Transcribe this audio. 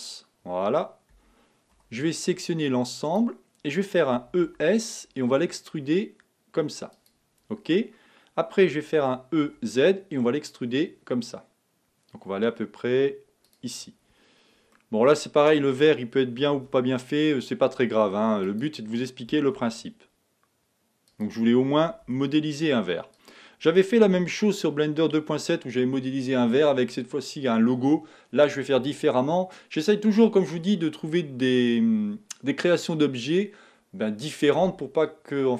Voilà. Je vais sélectionner l'ensemble et je vais faire un ES et on va l'extruder comme ça. OK. Après, je vais faire un EZ et on va l'extruder comme ça. Donc, on va aller à peu près ici. Bon, là, c'est pareil, le vert, il peut être bien ou pas bien fait, c'est pas très grave, hein. Le but, c'est de vous expliquer le principe. Donc, je voulais au moins modéliser un vert. J'avais fait la même chose sur Blender 2.7 où j'avais modélisé un vert avec cette fois-ci un logo. Là, je vais faire différemment. J'essaye toujours, comme je vous dis, de trouver des créations d'objets différentes pour pas que